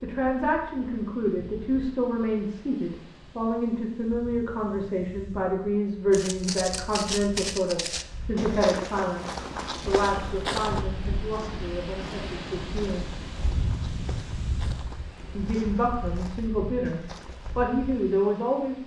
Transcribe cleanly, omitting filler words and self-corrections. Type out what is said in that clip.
The transaction concluded, the two still remained seated, falling into familiar conversation, by degrees verging into that confidential sort of sympathetic silence, the last refinement and luxury of unaffected good feeling. Indeed, Buckland, a single bidder, but he knew there was always